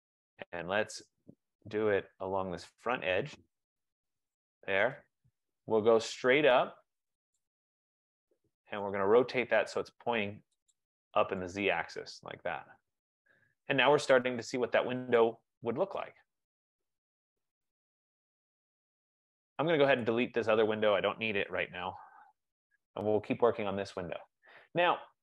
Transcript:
And let's do it along this front edge. There. We'll go straight up. And we're going to rotate that so it's pointing up in the z-axis like that. And now we're starting to see what that window would look like. I'm going to go ahead and delete this other window. I don't need it right now. And we'll keep working on this window. Now,